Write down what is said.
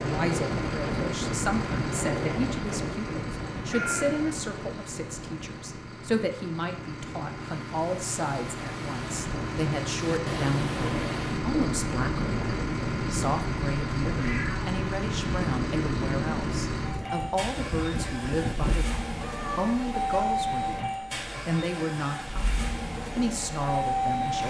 Liza English sometimes said that each of his pupils should sit in a circle of 6 teachers so that he might be taught on all sides at once. They had short down hair, almost black or white, soft gray underneath, and a reddish brown everywhere else. Of all the birds who lived by the pool, only the gulls were there, and they were not hungry. And he snarled at them and showed